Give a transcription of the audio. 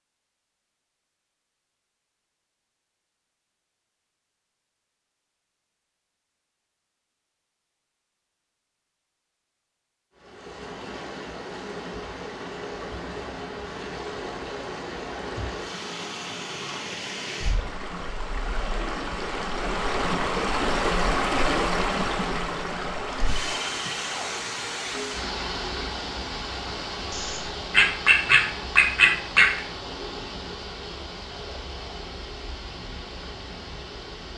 (no speech)